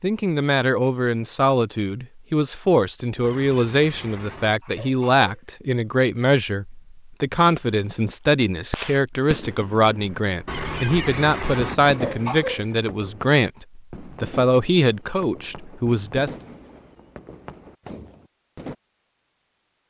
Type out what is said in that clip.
Thinking the matter over in solitude, he was forced into a realization of the fact that he lacked, in a great measure, the confidence and steadiness characteristic of Rodney Grant, and he could not put aside the conviction that it was Grant, the fellow he had coached, who was destined